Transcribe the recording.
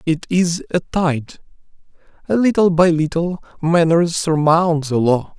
it is a tide. Little by little, manners surmount the law.